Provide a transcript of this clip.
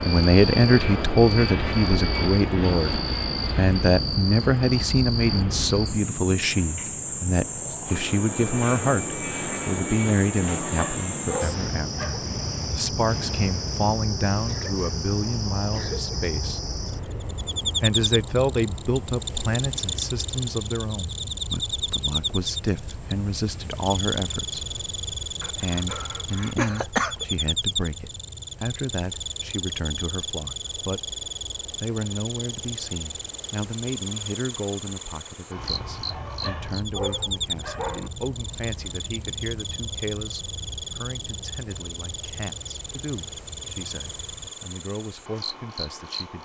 and when they had entered he told her that he was a great lord, and that never had he seen a maiden so beautiful as she, and that if she would give him her heart they would be married and live happily for ever after. The sparks came falling down through 1,000,000,000 miles of space, and as they fell they built up planets and systems of their own. But the lock was stiff and resisted all her efforts, and in the end she had to break it. After that she returned to her flock, but they were nowhere to be seen. Now the maiden hid her gold in the pocket of her dress and turned away from the castle. Odin fancied that he could hear the two Kalas purring contentedly like cats. "To do," she said, and the girl was forced to confess that she could